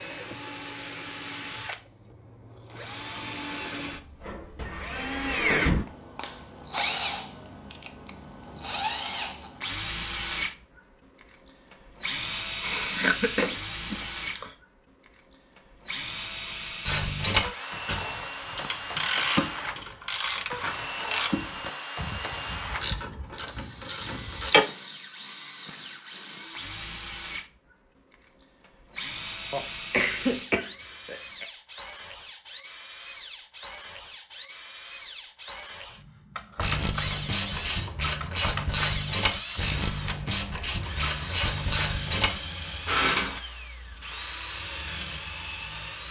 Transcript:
(no speech)